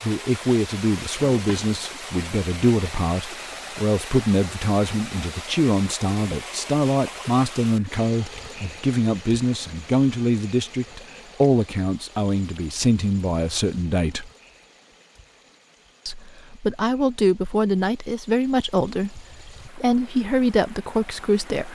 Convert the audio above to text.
if we are to do the swell business, we'd better do it apart, or else put an advertisement into the Turon Star that Starlight, Marsden & Co. are giving up business and going to leave the district, all accounts owing to be sent in by a certain date. But I will do before the night is very much older. And he hurried up the corkscrew stair.